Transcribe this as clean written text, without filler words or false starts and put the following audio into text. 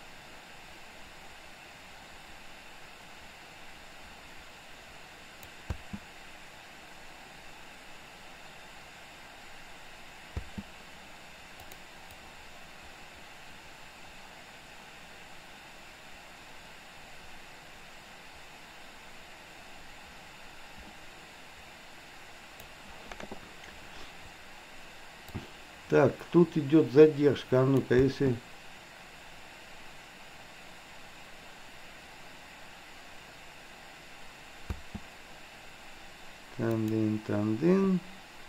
Так, тут идет задержка. А ну-ка, если... Тандын.